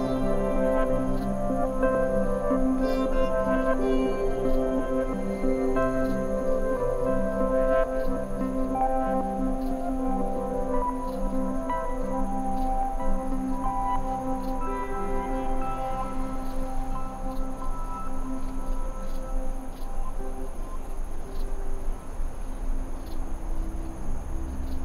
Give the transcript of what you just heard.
(no speech)